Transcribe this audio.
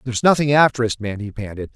"There's nothing after us, man," he panted.